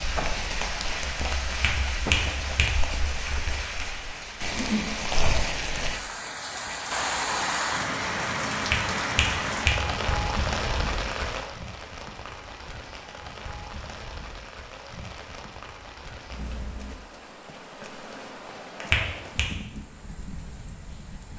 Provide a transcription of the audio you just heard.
(no speech)